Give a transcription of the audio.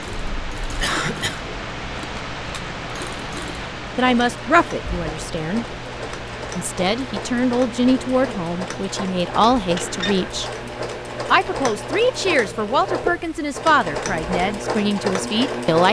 That I must rough it, you understand. Instead, he turned old Ginny toward home, which he made all haste to reach. "I propose 3 cheers for Walter Perkins and his father," cried Ned, springing to his feet.